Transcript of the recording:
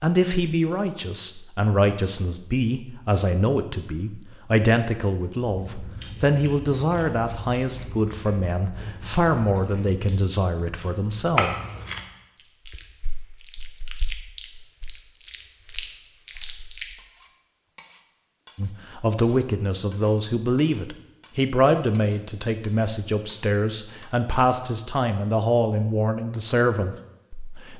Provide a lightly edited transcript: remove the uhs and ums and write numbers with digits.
And if he be righteous, and righteousness be, as I know it to be, identical with love, then he will desire that highest good for men far more than they can desire it for themselves. Of the wickedness of those who believe it. He bribed a maid to take the message upstairs and passed his time in the hall in warning the servant.